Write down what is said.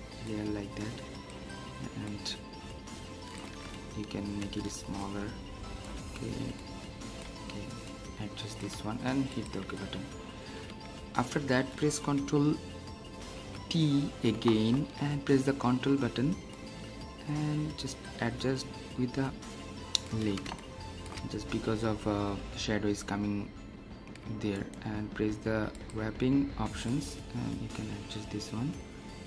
layer like that, and you can make it smaller. Okay, adjust this one and hit the OK button. After that, press Ctrl T again and press the Ctrl button and just adjust with the leg, just because of shadow is coming there, and press the wrapping options and you can adjust this one.